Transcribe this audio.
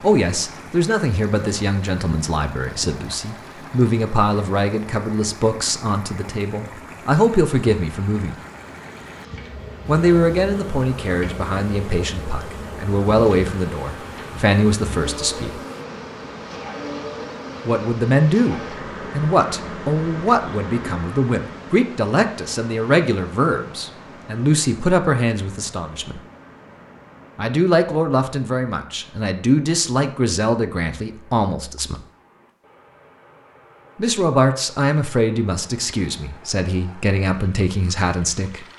"Oh yes, there's nothing here but this young gentleman's library," said Lucy, moving a pile of ragged, coverless books onto the table. "I hope he'll forgive me for moving." When they were again in the pony carriage behind the impatient Puck, and were well away from the door, Fanny was the first to speak. What would the men do? And what, oh what would become of the women? Greek delectus and the irregular verbs. And Lucy put up her hands with astonishment. "I do like Lord Lufton very much, and I do dislike Griselda Grantley almost as much." "Miss Robarts, I am afraid you must excuse me," said he, getting up and taking his hat and stick.